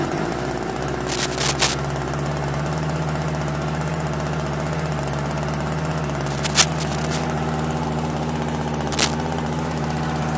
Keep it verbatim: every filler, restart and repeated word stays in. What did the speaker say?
(no speech)